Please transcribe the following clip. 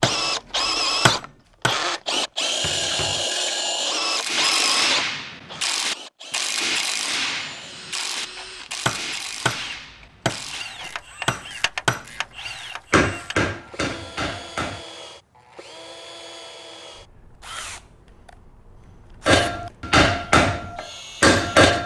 (no speech)